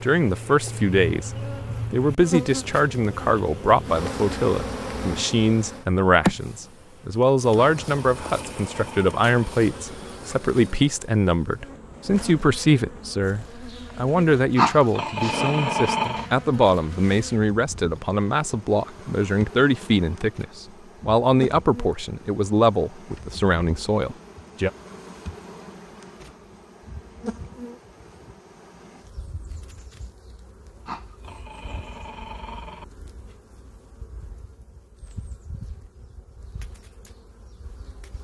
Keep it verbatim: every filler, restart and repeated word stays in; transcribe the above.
During the first few days, they were busy discharging the cargo brought by the flotilla, the machines and the rations, as well as a large number of huts constructed of iron plates, separately pieced and numbered. Since you perceive it, sir, I wonder that you trouble to be so insistent. At the bottom, the masonry rested upon a massive block measuring thirty feet in thickness, while on the upper portion it was level with the surrounding soil. Yep.